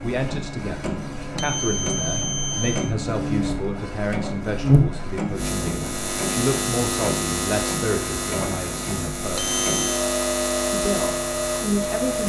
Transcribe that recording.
We entered together. Catherine was there, making herself useful and preparing some vegetables for the approaching meal. She looked more sulky and less spirited than when I had seen her first. Bill, you need everything